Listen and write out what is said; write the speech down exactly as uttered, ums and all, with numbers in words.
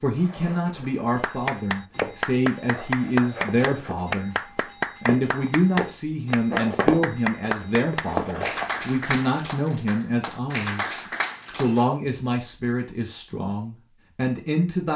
For he cannot be our Father, save as he is their Father. And if we do not see him and feel him as their Father, we cannot know him as ours. So long as my spirit is strong, and into thy